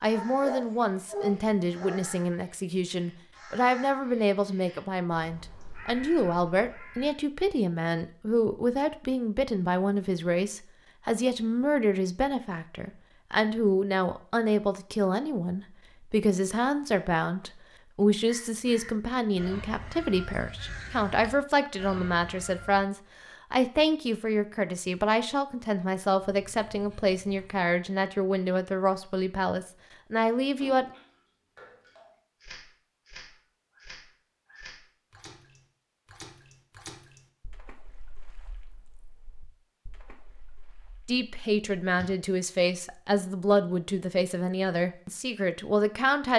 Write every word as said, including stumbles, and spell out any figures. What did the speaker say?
I have more than once intended witnessing an execution, but I have never been able to make up my mind. And you, Albert, and yet you pity a man who, without being bitten by one of his race, has yet murdered his benefactor, and who, now unable to kill anyone, because his hands are bound, wishes to see his companion in captivity perish. Count, I've reflected on the matter, said Franz. I thank you for your courtesy, but I shall content myself with accepting a place in your carriage and at your window at the Roswelly Palace, and I leave you at... Deep hatred mounted to his face, as the blood would to the face of any other. In secret, while the Count had